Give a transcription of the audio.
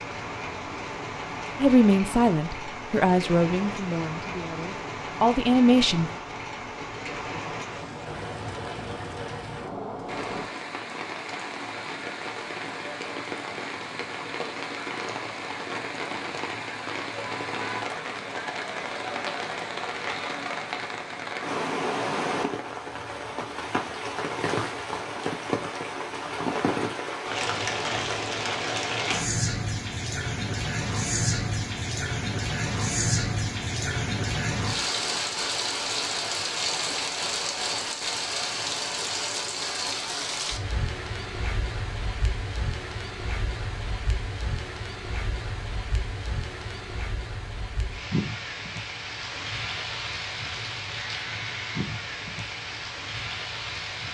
Ed remained silent, her eyes roving from one to the other, all the animation